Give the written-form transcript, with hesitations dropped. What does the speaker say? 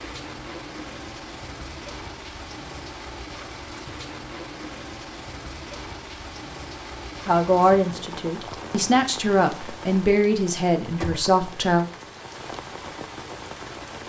Chicago Art Institute. He snatched her up and buried his head into her soft child.